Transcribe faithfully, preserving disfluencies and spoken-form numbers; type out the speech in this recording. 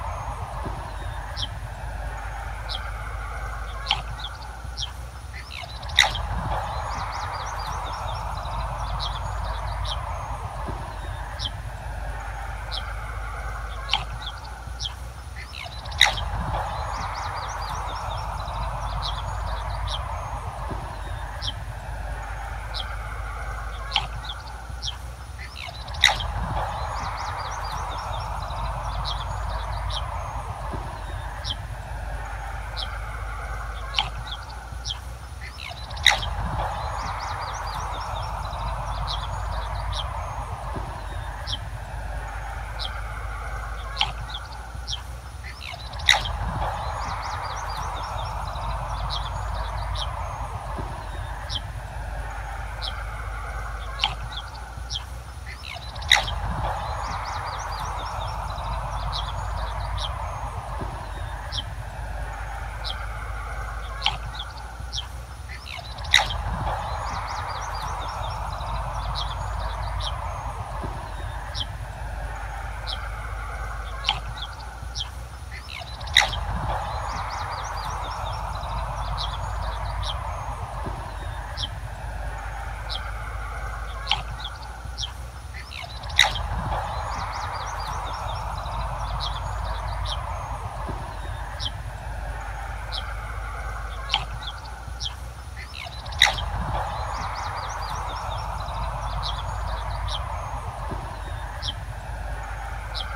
(no speech)